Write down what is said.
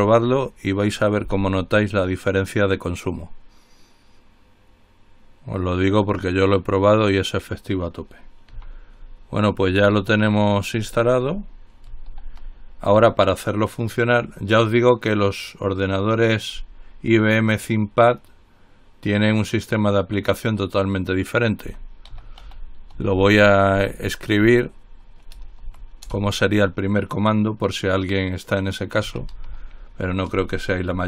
Probadlo y vais a ver cómo notáis la diferencia de consumo. Os lo digo porque yo lo he probado y es efectivo a tope. Bueno, pues ya lo tenemos instalado. Ahora, para hacerlo funcionar, ya os digo que los ordenadores IBM ThinkPad tienen un sistema de aplicación totalmente diferente. Lo voy a escribir cómo sería el primer comando por si alguien está en ese caso, pero no creo que seáis la mayoría.